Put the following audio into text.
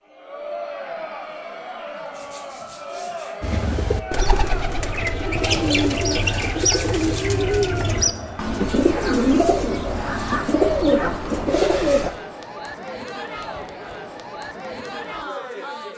(no speech)